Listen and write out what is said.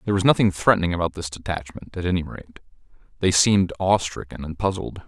There was nothing threatening about this detachment, at any rate. They seemed awe-stricken and puzzled.